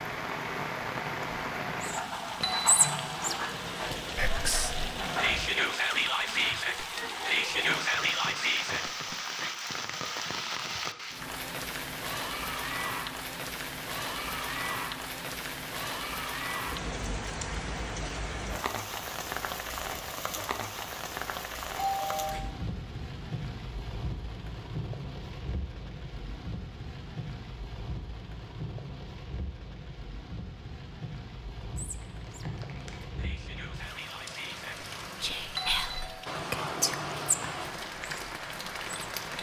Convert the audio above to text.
(no speech)